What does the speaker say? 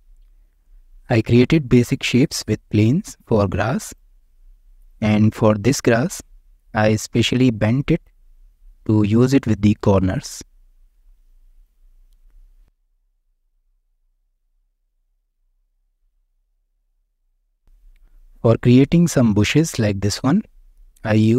I created basic shapes with planes for grass, and for this grass I specially bent it to use it with the corners. For creating some bushes like this one, I